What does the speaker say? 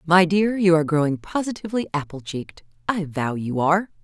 My dear, you are growing positively apple-cheeked. I vow you are.